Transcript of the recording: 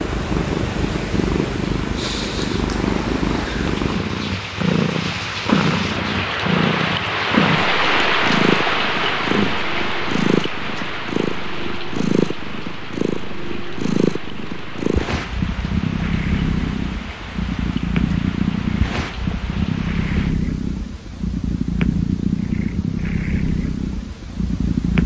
(no speech)